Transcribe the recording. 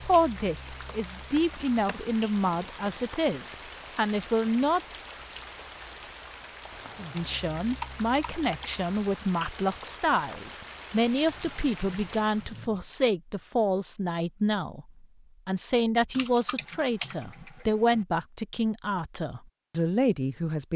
poor Dick is deep enough in the mud as it is, and it will not mention my connection with Matlock Styles. Many of the people began to forsake the false knight now, and saying that he was a traitor, they went back to King Arthur. The lady who has